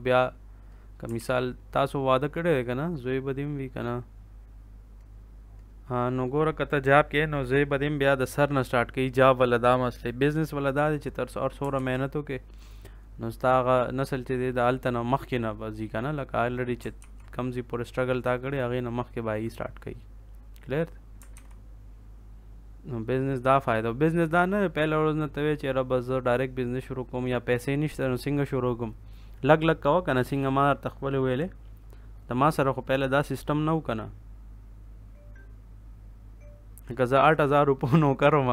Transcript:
بیا که مثال تاسو واده کړی دی که نه زوی به دې هم وي که نه نو ګوره که ته جاب کې نو زوی به دې هم بیا د سر نه سټارټ کوي جاب والا دا مسلې بزنس والا دا دی چې تر څومره محنت وکړې نو ستا هغه نسل چې دی د هلته نه مخکې نه به ځي که نه لکه آلریډي چې کم ځي پورې سټرګل تا کړی هغې نه مخکې به هغې سټارټ کوي کلیر نو بزنس دا فایده بزنس دا نه پهله ورځ نه ته وایې چې یاره بس زه ډایرکټ بزنس شروع کوم یا پیسې نشته نو څنګه شروع کوم لږ لږ کوه که نه څنګه ما درته خپلې ویلې د ما سره خو پهله دا سیسټم نه و که نه که زه 8,000 روپو نوکر وم